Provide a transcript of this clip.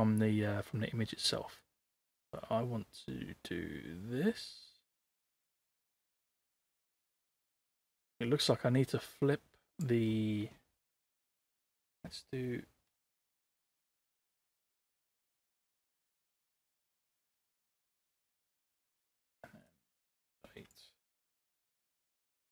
from the image itself. But I want to do this. It looks like I need to flip the. Let's do.